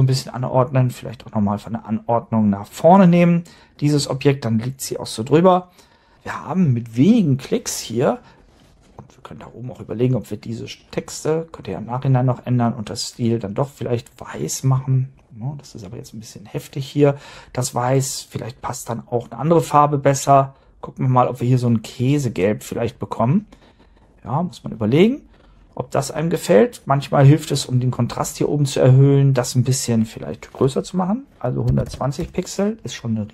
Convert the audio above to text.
ein bisschen anordnen, vielleicht auch nochmal von der Anordnung nach vorne nehmen, dieses Objekt, dann liegt sie auch so drüber. Wir haben mit wenigen Klicks hier, und wir können da oben auch überlegen, ob wir diese Texte, könnt ihr ja im Nachhinein noch ändern und das Stil dann doch vielleicht weiß machen. Das ist aber jetzt ein bisschen heftig hier, das Weiß, vielleicht passt dann auch eine andere Farbe besser. Gucken wir mal, ob wir hier so ein Käsegelb vielleicht bekommen. Ja, muss man überlegen, ob das einem gefällt. Manchmal hilft es, um den Kontrast hier oben zu erhöhen, das ein bisschen vielleicht größer zu machen. Also 120 Pixel ist schon eine